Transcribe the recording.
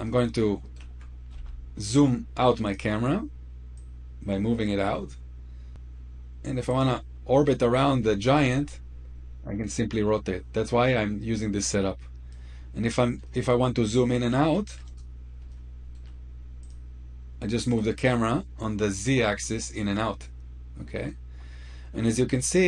I'm going to zoom out my camera by moving it out. And if I want to orbit around the giant, I can simply rotate. That's why I'm using this setup. And if I want to zoom in and out, I just move the camera on the Z-axis in and out. Okay, and as you can see,